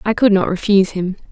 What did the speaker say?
I could not refuse him.